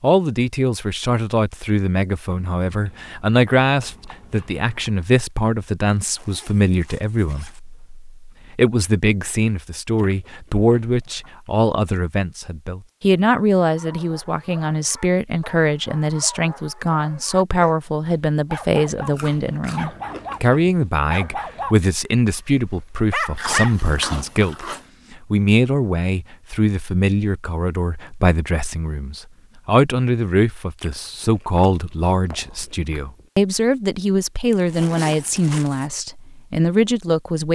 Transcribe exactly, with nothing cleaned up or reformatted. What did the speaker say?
All the details were shouted out through the megaphone, however, and I grasped that the action of this part of the dance was familiar to everyone. It was the big scene of the story, toward which all other events had built. He had not realized that he was walking on his spirit and courage, and that his strength was gone, so powerful had been the buffets of the wind and rain. Carrying the bag, with its indisputable proof of some person's guilt, we made our way through the familiar corridor by the dressing rooms, out under the roof of the so-called large studio. I observed that he was paler than when I had seen him last, and the rigid look was